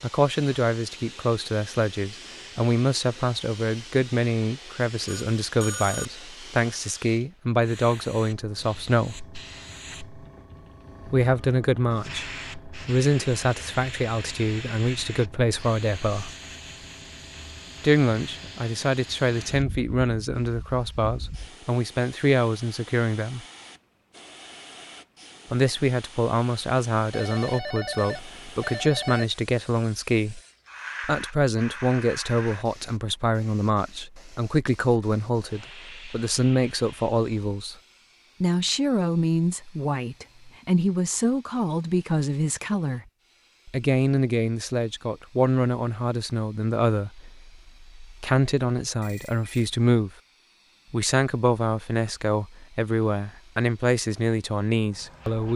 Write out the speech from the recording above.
I caution the drivers to keep close to their sledges, and we must have passed over a good many crevices undiscovered by us, thanks to ski and by the dogs owing to the soft snow. We have done a good march, risen to a satisfactory altitude and reached a good place for our depot. During lunch, I decided to try the 10 feet runners under the crossbars, and we spent 3 hours in securing them. On this we had to pull almost as hard as on the upward slope, but could just manage to get along and ski. At present, one gets terrible hot and perspiring on the march, and quickly cold when halted, but the sun makes up for all evils. Now Shiro means white, and he was so called because of his color. Again and again the sledge got one runner on harder snow than the other, canted on its side and refused to move. We sank above our finnesko everywhere, and in places nearly to our knees.